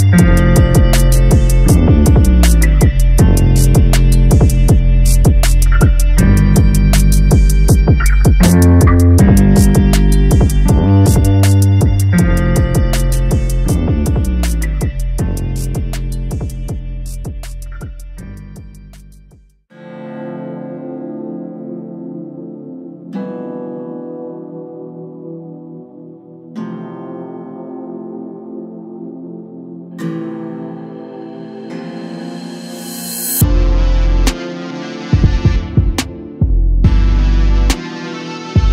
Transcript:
(no speech)